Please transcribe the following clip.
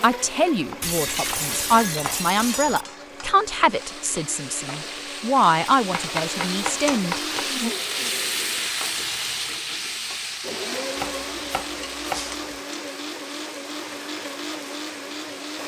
"I tell you, roared Hopkins, I want my umbrella." "Can't have it," said Simpson. "Why, I want to go to the East End."